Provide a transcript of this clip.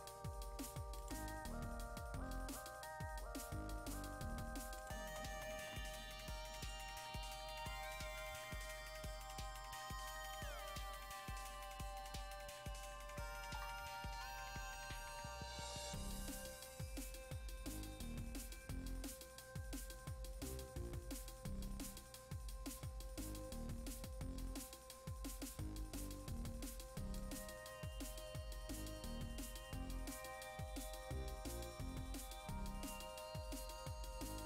(no speech)